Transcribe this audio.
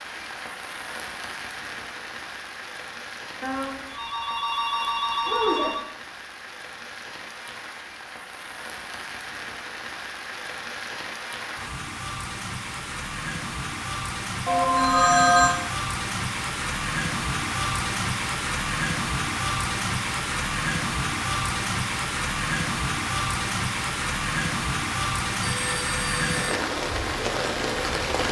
(no speech)